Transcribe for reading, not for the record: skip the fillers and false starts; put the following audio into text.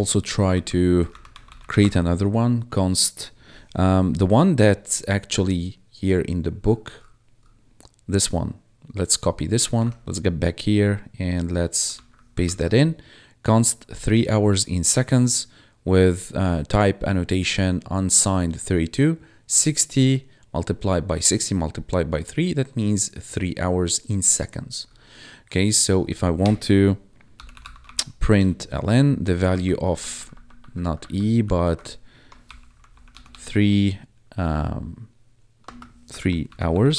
Also try to create another one, const. The one that's actually here in the book, this one. Let's copy this one. Let's get back here and let's paste that in. Const 3 hours in seconds with type annotation unsigned 32, 60 multiplied by 60 multiplied by 3. That means 3 hours in seconds. Okay, so if I want to print ln the value of not e but 3 hours,